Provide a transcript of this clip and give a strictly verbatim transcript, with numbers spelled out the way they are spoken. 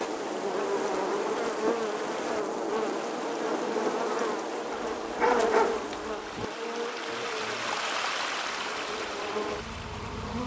(no speech)